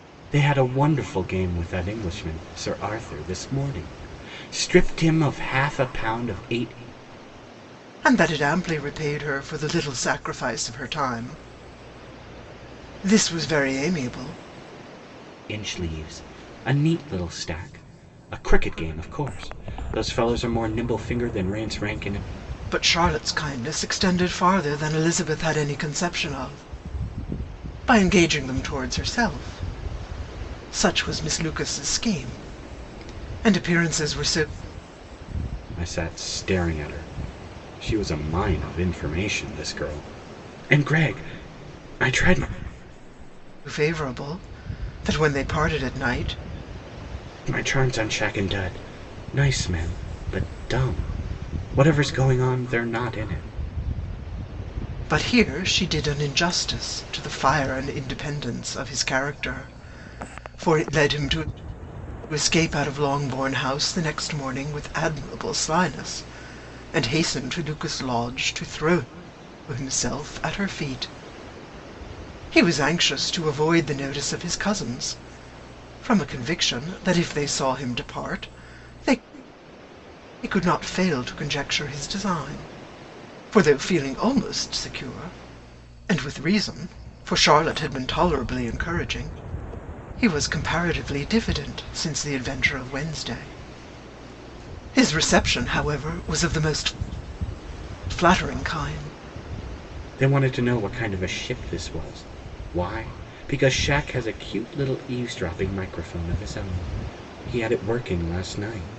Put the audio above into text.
They had a wonderful game with that Englishman, Sir Arthur, this morning. Stripped him of half a pound of 8... And that it amply repaid her for the little sacrifice of her time. This was very amiable. Inch leaves. A neat little stack. A cricket game, of course. Those fellows are more nimble-fingered than Rance Rankin. But Charlotte's kindness extended farther than Elizabeth had any conception of. By engaging them towards herself. Such was Miss Lucas's scheme. And appearances were so... I sat staring at her. She was a mine of information, this girl. And Gregg, I tried my... Favorable, that when they parted at night... My charms on Shack and Dud. Nice men, but dumb. Whatever's going on, they're not in it. But here she did an injustice to the fire and independence of his character, for it led him to escape out of Longbourn House the next morning with admirable slyness, and hasten to Lucas Lodge to throw himself at her feet. He was anxious to avoid the notice of his cousins, from a conviction that if they saw him depart, they could not fail to conjecture his design. For though feeling almost secure, and with reason, for Charlotte had been tolerably encouraging, he was comparatively diffident since the adventure of Wednesday. His reception, however, was of the most flattering kind. They wanted to know what kind of a ship this was. Why? Because Shack has a cute little eavesdropping microphone of his own. He had it working last night.